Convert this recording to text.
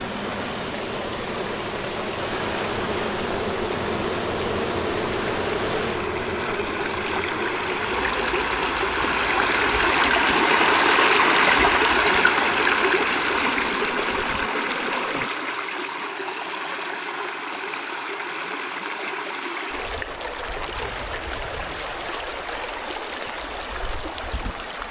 (no speech)